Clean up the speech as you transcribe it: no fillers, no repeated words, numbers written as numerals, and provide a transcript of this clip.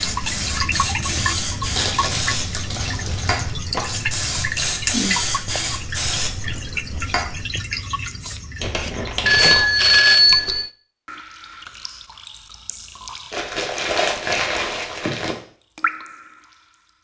(no speech)